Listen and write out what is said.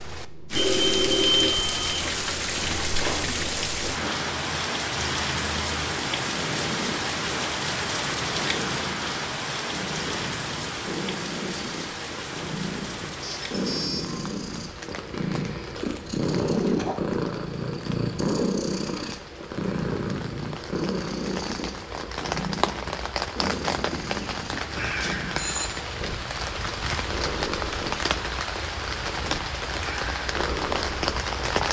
(no speech)